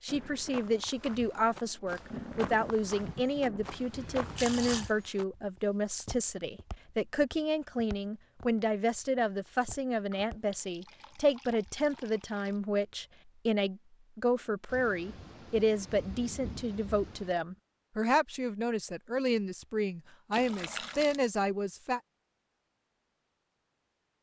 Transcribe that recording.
She perceived that she could do office work without losing any of the putative feminine virtue of domesticity, that cooking and cleaning, when divested of the fussing of an Aunt Bessie, take but 1/10 of the time which, in a Gopher Prairie, it is but decent to devote to them. Perhaps you have noticed that early in the spring I am as thin as I was fat.